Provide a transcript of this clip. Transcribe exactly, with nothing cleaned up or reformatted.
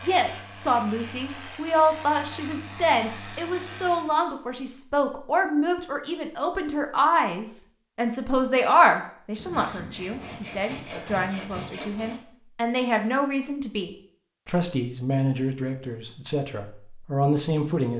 "Yes," sobbed Lucy, "we all thought she was dead. It was so long before she spoke, or moved, or even opened her eyes." "And suppose they are? They shall not hurt you," he said, drawing her closer to him. "And they have no reason to be." Trustees, managers, directors, et cetera, are on the same footing as